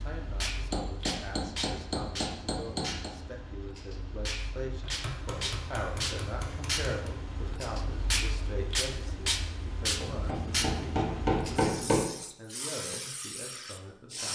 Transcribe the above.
I am not supposed to ask this Congress to vote speculative legislation. Powers are not comparable with powers of the state legislature because one is the and the other the exponent of power.